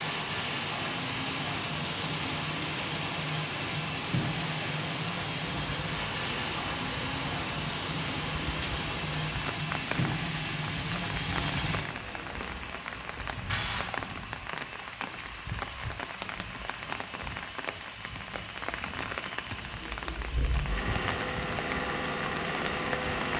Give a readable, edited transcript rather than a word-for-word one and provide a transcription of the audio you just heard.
(no speech)